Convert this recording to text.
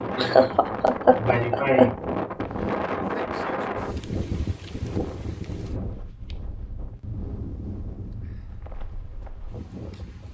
(no speech)